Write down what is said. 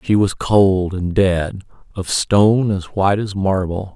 He was cold and dead, of stone as white as marble.